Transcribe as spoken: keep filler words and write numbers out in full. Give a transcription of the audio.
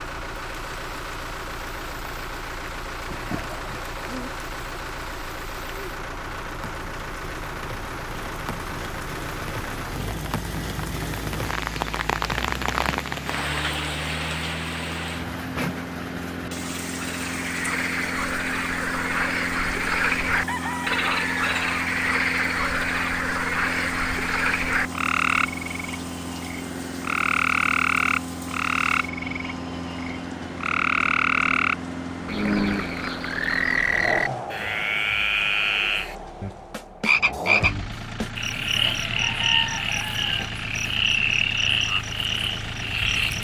(no speech)